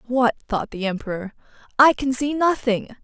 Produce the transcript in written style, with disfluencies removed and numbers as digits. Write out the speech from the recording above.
"What?" thought the emperor. "I can see nothing.